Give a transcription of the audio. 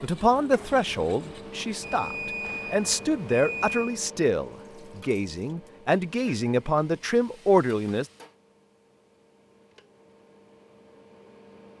But upon the threshold she stopped, and stood there utterly still, gazing and gazing upon the trim orderliness